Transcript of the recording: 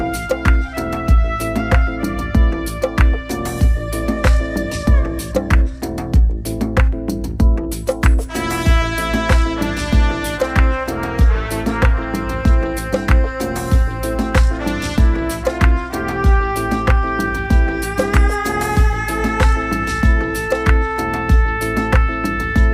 (no speech)